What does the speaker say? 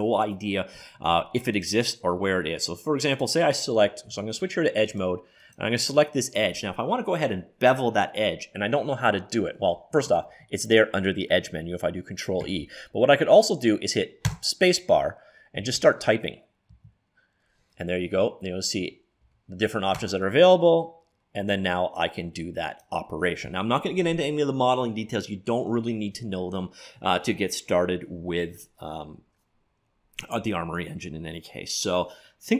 no idea if it exists or where it is. So for example, say I select, so I'm going to switch here to edge mode, and I'm going to select this edge. Now, if I want to go ahead and bevel that edge, and I don't know how to do it, well, first off, it's there under the edge menu if I do Control E. But what I could also do is hit spacebar and just start typing. And there you go. You'll see the different options that are available. And then now I can do that operation. Now, I'm not going to get into any of the modeling details. You don't really need to know them to get started with the Armory engine in any case. So think